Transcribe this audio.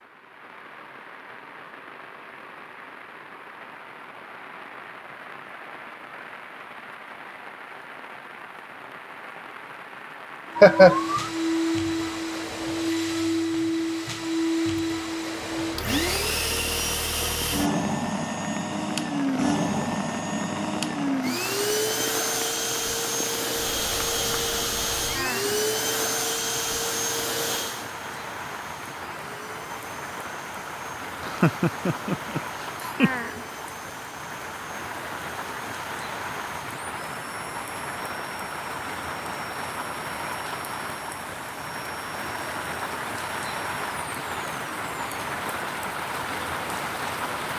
(no speech)